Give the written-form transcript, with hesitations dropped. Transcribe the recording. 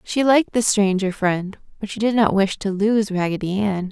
She liked the stranger friend, but she did not wish to lose Raggedy Ann.